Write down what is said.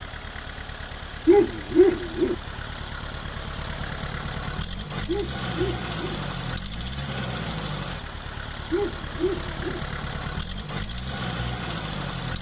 (no speech)